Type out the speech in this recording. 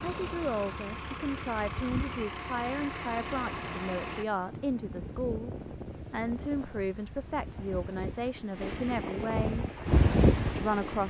As he grew older, he contrived to introduce higher and higher branches of military art into the school, and to improve and perfect the organization of it in every way.